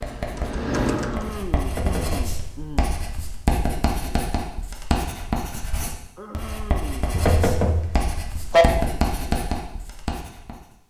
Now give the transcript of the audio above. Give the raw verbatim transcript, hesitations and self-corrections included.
(no speech)